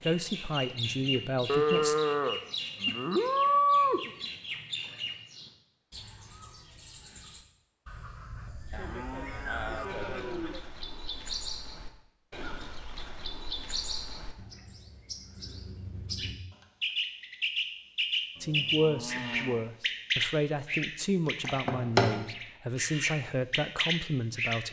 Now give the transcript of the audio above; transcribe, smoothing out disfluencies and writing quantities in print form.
Josie Pye and Julia Bell did not... worse and worse. Afraid I think too much about my nose ever since I heard that compliment about it.